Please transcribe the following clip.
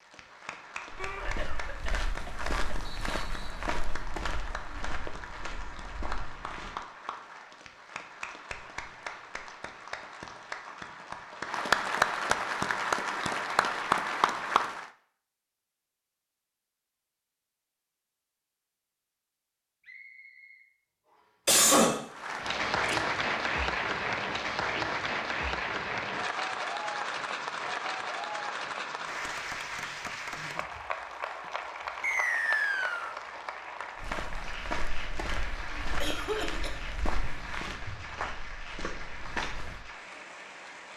(no speech)